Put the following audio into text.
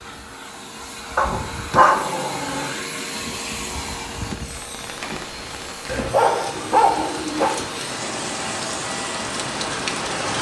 (no speech)